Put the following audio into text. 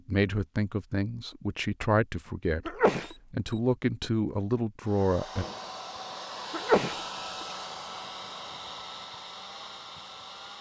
made her think of things which she tried to forget, and to look into a little drawer at...